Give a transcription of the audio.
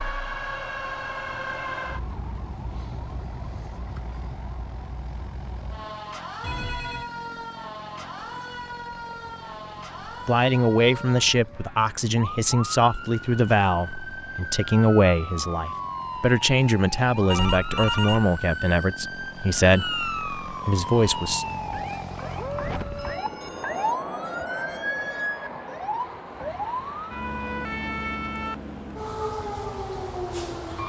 Gliding away from the ship with oxygen hissing softly through the valve and ticking away his life. "Better change your metabolism back to Earth normal, Captain Everts," he said, and his voice was...